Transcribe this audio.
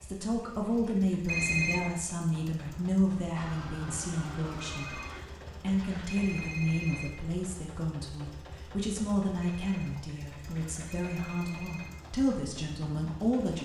The talk of all the neighbors, and there are some neither might know of their having been seen in Yorkshire, and can tell you the name of the place they've gone to, which is more than I can, my dear, for it's a very hard one. Tell this gentleman all that you